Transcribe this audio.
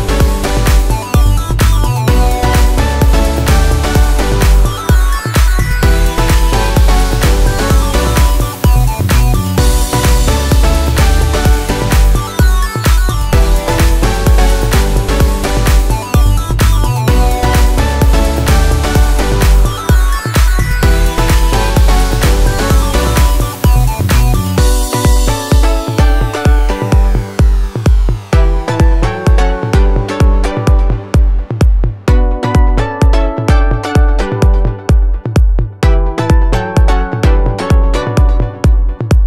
(no speech)